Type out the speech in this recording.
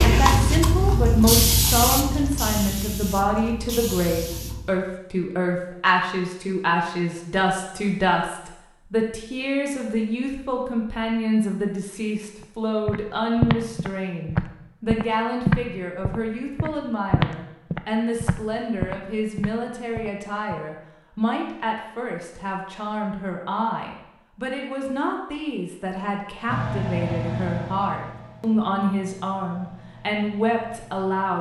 and that simple but most solemn consignment of the body to the grave, earth to earth, ashes to ashes, dust to dust, the tears of the youthful companions of the deceased flowed unrestrained. The gallant figure of her youthful admirer and the splendor of his military attire might at first have charmed her eye, but it was not these that had captivated her heart. On his arm and wept aloud.